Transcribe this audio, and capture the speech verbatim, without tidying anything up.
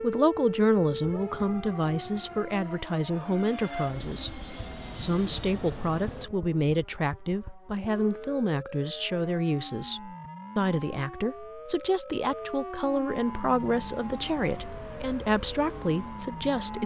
With local journalism will come devices for advertising home enterprises. Some staple products will be made attractive by having film actors show their uses. Side of the actor, suggest the actual color and progress of the chariot, and abstractly suggest